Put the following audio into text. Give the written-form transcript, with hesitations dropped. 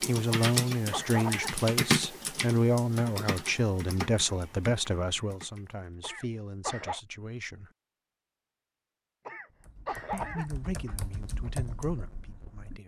He was alone in a strange place, and we all know how chilled and desolate the best of us will sometimes feel in such a situation. Being a regular means to attend grown-up people, my dear.